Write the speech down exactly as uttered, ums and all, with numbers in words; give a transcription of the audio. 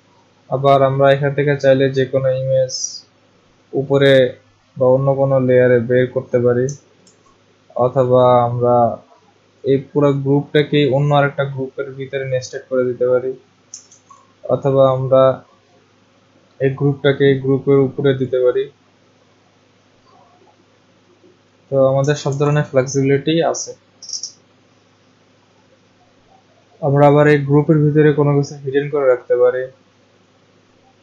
আবার আমরা এখান থেকে চাইলে যে কোনো ইমেজ উপরে বা অন্য কোনো লেয়ারে বের করতে পারি, অথবা আমরা এই পুরো গ্রুপটাকে অন্য আরেকটা গ্রুপের ভিতরে নেস্টেড করে দিতে পারি, অথবা আমরা এই গ্রুপটাকে এই গ্রুপের উপরে দিতে পারি। তো আমাদের সব ধরনের ফ্লেক্সিবিলিটি আছে। আমরা আবার এই গ্রুপের ভিতরে কোনো কিছু হিডেন করে রাখতে পারি।